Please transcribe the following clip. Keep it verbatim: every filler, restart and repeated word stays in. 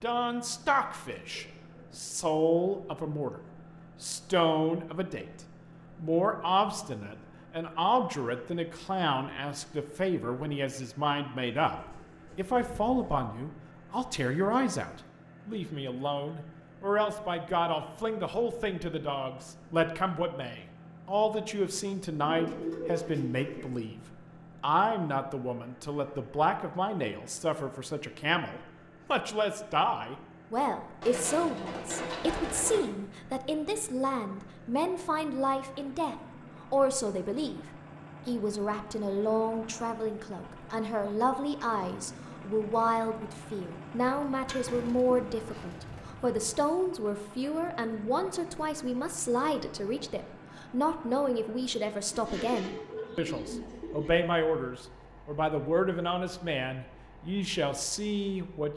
Don Stockfish, soul of a mortar, stone of a date, more obstinate and obdurate than a clown asked a favor when he has his mind made up. If I fall upon you, I'll tear your eyes out. Leave me alone, or else by God I'll fling the whole thing to the dogs, let come what may. All that you have seen tonight has been make-believe. I'm not the woman to let the black of my nails suffer for such a camel, much less die. Well, if so was, it would seem that in this land men find life in death, or so they believe. He was wrapped in a long traveling cloak, and her lovely eyes were wild with fear. Now matters were more difficult, for the stones were fewer, and once or twice we must slide to reach them, not knowing if we should ever stop again. Officials, obey my orders, or by the word of an honest man, ye shall see what